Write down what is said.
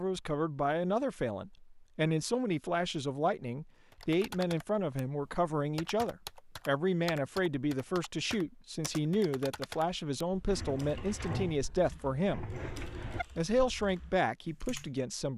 was covered by another Phalan, and in so many flashes of lightning, the 8 men in front of him were covering each other, every man afraid to be the first to shoot, since he knew that the flash of his own pistol meant instantaneous death for him. As Hale shrank back, he pushed against some